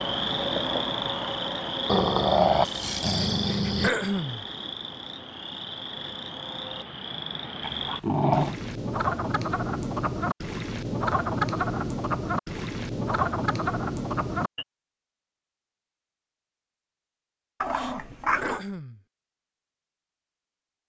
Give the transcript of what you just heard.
(no speech)